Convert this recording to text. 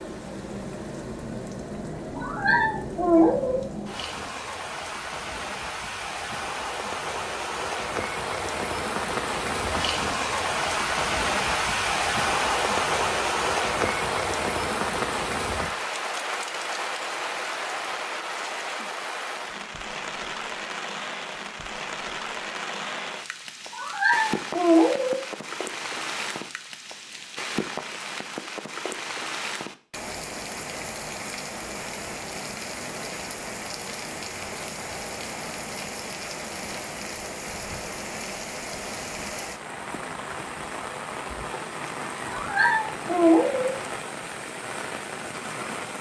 (no speech)